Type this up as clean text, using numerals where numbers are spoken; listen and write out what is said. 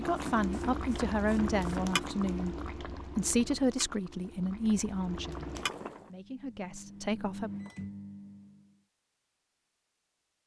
got Fanny up into her own den one afternoon and seated her discreetly in an easy armchair, making her guest take off her